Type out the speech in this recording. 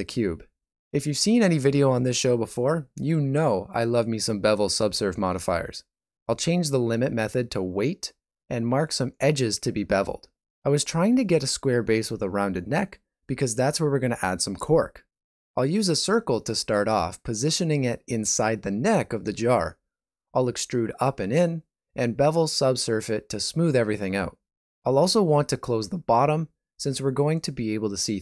the cube. If you've seen any video on this show before, you know I love me some bevel subsurf modifiers. I'll change the limit method to weight and mark some edges to be beveled. I was trying to get a square base with a rounded neck because that's where we're going to add some cork. I'll use a circle to start off, positioning it inside the neck of the jar. I'll extrude up and in, and bevel subsurf it to smooth everything out. I'll also want to close the bottom since we're going to be able to see